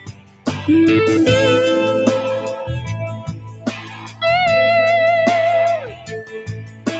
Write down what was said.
(no speech)